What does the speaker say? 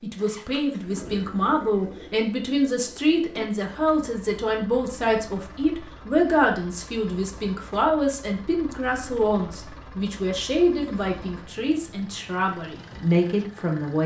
It was paved with pink marble, and between the street and the houses that lined both sides of it were gardens filled with pink flowers and pink grass lawns, which were shaded by pink trees and shrubbery. Naked from the waist